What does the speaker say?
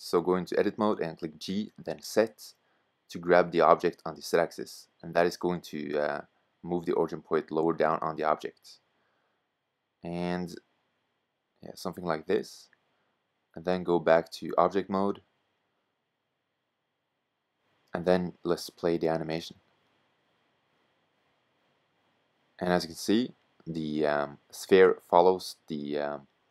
So go into edit mode and click G, then set, to grab the object on the set axis, and that is going to move the origin point lower down on the object. And yeah, something like this. And then go back to object mode, and then let's play the animation. And as you can see, the sphere follows the